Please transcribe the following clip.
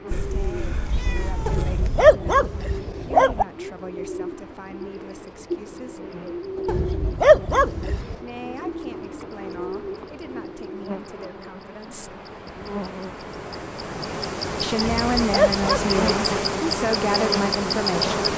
Stay, interrupted Lady Plover. You need not trouble yourself to find needless excuses. Nay, I can't explain all. They did not take me into their confidence. Now and then in those meetings, Crusoe gathered much information.